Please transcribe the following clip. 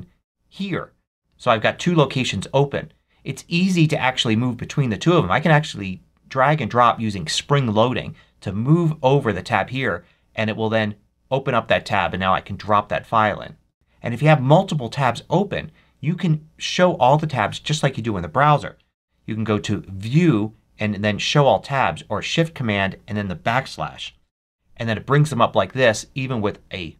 here. So I've got two locations open. It's easy to actually move between the two of them. I can actually drag and drop using spring loading to move over the tab here, and it will then open up that tab, and now I can drop that file in. And if you have multiple tabs open, you can show all the tabs just like you do in the browser. You can go to View and then Show All Tabs, or Shift Command and then the \, and then it brings them up like this even with a